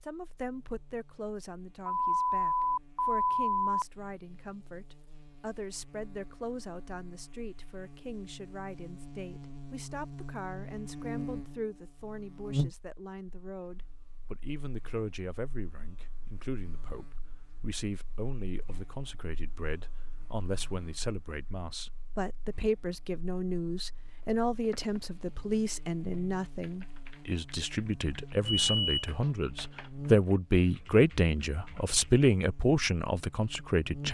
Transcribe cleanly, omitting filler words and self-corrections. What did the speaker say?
Some of them put their clothes on the donkey's back, for a king must ride in comfort. Others spread their clothes out on the street, for a king should ride in state. We stopped the car and scrambled through the thorny bushes that lined the road. But even the clergy of every rank, including the Pope, receive only of the consecrated bread, unless when they celebrate Mass. But the papers give no news, and all the attempts of the police end in nothing. Is distributed every Sunday to hundreds, there would be great danger of spilling a portion of the consecrated